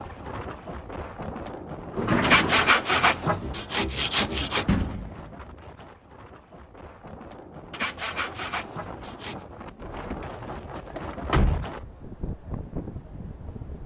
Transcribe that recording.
(no speech)